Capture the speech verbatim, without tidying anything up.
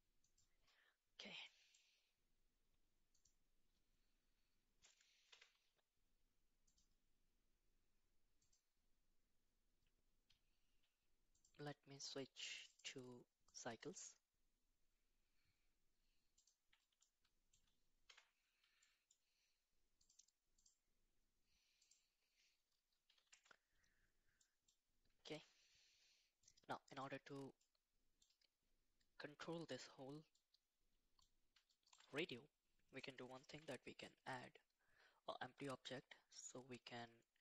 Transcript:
Okay. Let me switch to cycles. Okay. Now, in order to control this whole radio, we can do one thing, that we can add an empty object, so we can